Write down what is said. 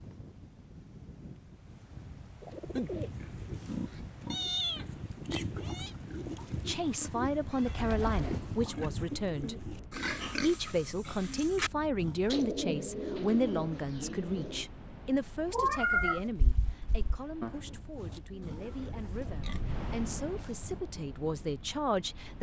Chase fired upon the Carolina, which was returned. Each vessel continued firing during the chase when their long guns could reach. In the first attack of the enemy, a column pushed forward between the levee and river, and so precipitate was their charge